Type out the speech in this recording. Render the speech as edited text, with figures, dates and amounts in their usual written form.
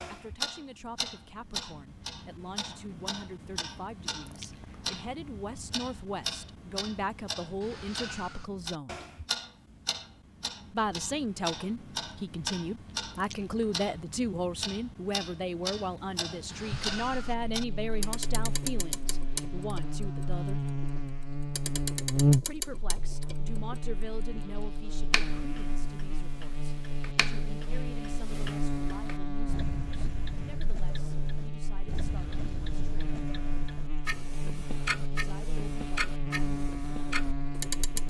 After touching the Tropic of Capricorn at longitude 135 degrees, it headed west-northwest, going back up the whole intertropical zone. By the same token, he continued, I conclude that the two horsemen, whoever they were while under this tree, could not have had any very hostile feelings, one to the other. Pretty perplexed, Dumont d'Urville didn't know if he should give credence to these reports, which had been carried in some of the less reliable newspapers. Nevertheless, he decided to start on his trail. He presided over